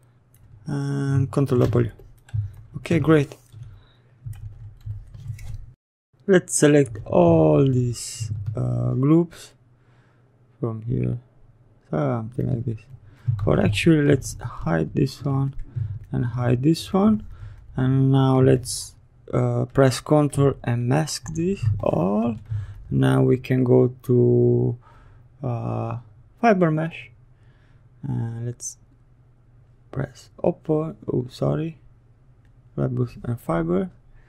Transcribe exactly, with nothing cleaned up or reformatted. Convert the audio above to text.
and Control W. Okay, great. Let's select all these uh, groups from here, something like this. Or actually, let's hide this one and hide this one. And now let's uh, press Control and mask this all. Now we can go to uh, Fiber Mesh. Uh, let's press Open. Oh, sorry. Rebus and Fiber.